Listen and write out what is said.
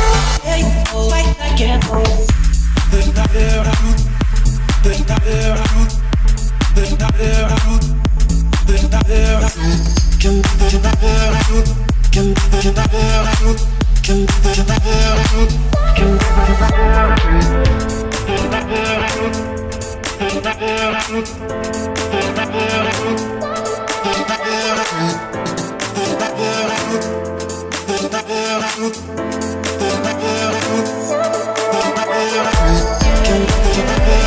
(no speech)